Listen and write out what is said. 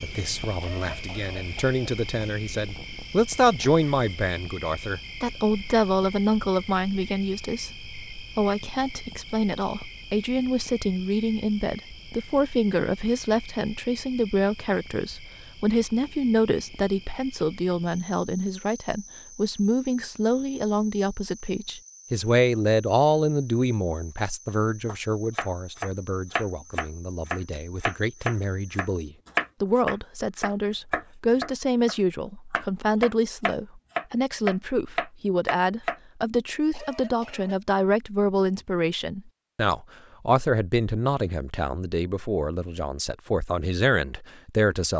At this, Robin laughed again, and turning to the tanner, he said, "Wilt thou join my band, good Arthur?" "That old devil of an uncle of mine," began Eustace. "Oh, I can't explain it all." Adrian was sitting reading in bed, the forefinger of his left hand tracing the Braille characters, when his nephew noticed that the pencil the old man held in his right hand was moving slowly along the opposite page. His way led all in the dewy morn past the verge of Sherwood Forest, where the birds were welcoming the lovely day with a great and merry jubilee. "The world," said Saunders, "goes the same as usual, confoundedly slow. An excellent proof," he would add, "of the truth of the doctrine of direct verbal inspiration." Now, Arthur had been to Nottingham town the day before Little John set forth on his errand, there to sell